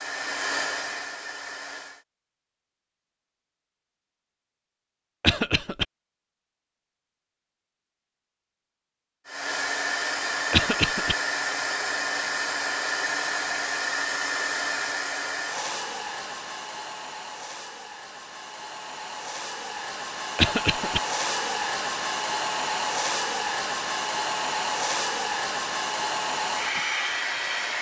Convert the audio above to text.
(no speech)